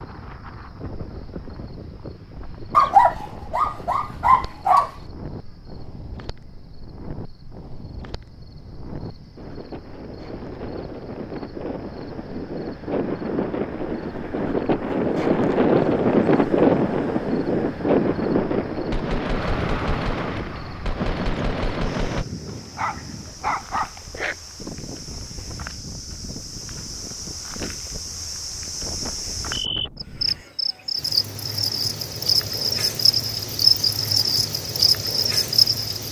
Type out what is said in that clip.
(no speech)